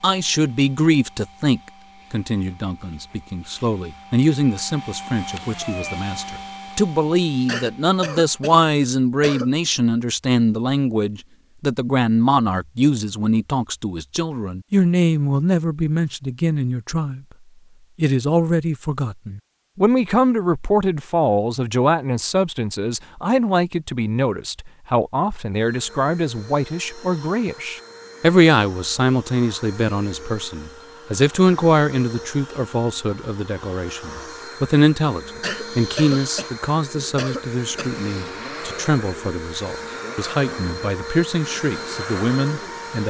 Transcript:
"I should be grieved to think," continued Duncan, speaking slowly and using the simplest French of which he was the master, "to believe that none of this wise and brave nation understand the language that the Grand Monarch uses when he talks to his children." "Your name will never be mentioned again in your tribe. It is already forgotten." When we come to reported falls of gelatinous substances, I'd like it to be noticed how often they are described as whitish or grayish. Every eye was simultaneously bent on his person, as if to inquire into the truth or falsehood of the declaration, with an intelligence and keenness that caused the subject of their scrutiny to tremble for the result. It was heightened by the piercing shrieks of the women and the